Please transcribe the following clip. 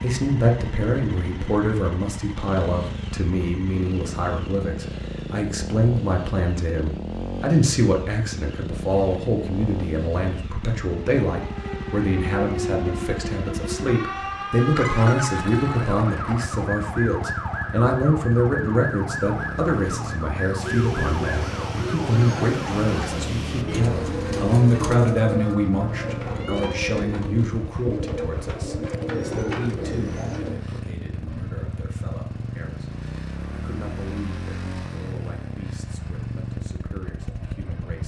They seem bent to pairing reported or musty pile of, to me, meaningless hieroglyphics. I explained my plan to him. I didn't see what accident could befall a whole community in a land of perpetual daylight, where the inhabitants have no fixed habits of sleep. They look upon us as we look upon the beasts of our fields, and I learned from their written records that other races of Maharis feed upon man, and keep them in great droves as we keep cattle. Along the crowded avenue we marched, the guards showing unusual cruelty towards us, as though we too had been implicated in the murder of their fellow Maharis. I could not believe that these little like beasts were the mental superiors of the human race.